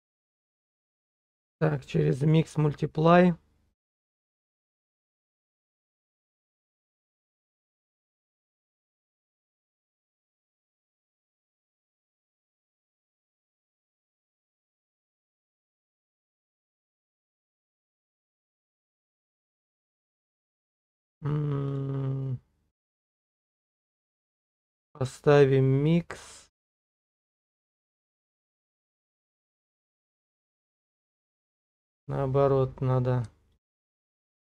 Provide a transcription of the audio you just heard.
Так, через Mix Multiply. Поставим микс. Наоборот, надо